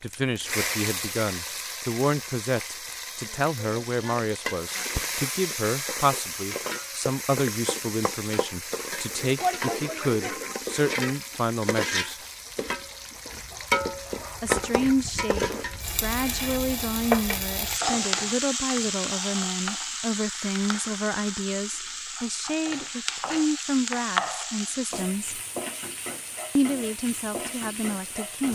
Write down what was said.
to finish what he had begun, to warn Cosette, to tell her where Marius was, to give her, possibly, some other useful information, to take, if he could, certain final measures. A strange shade, gradually drawing nearer, extended little by little over men, over things, over ideas, a shade which came from graphs and systems. He believed himself to have been elected king.